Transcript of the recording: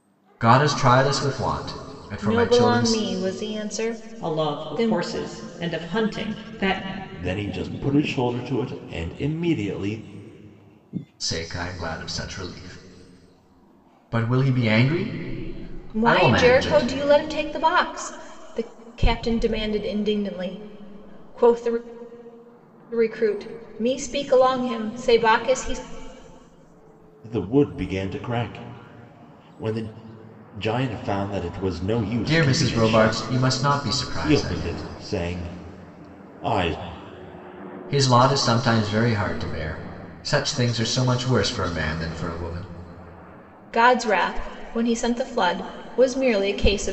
God has tried us with want, and for my children. "Noble on me," was the answer. "A love of horses and of hunting, that—" Then he just put his shoulder to it, and immediately— "Sake, I am glad of such relief. But will he be angry?" "Why, Jericho, do you let him take the box?" the captain demanded indignantly. Quoth the recruit, "Me speak along him, say Bacchus he—" The wood began to crack. When the giant found that it was no use— "Dear Mrs. Robarts, you must not be surprised." He opened it, saying, "His lot is sometimes very hard to bear. Such things are so much worse for a man than for a woman." God's wrath, when he sent the flood, was merely a case of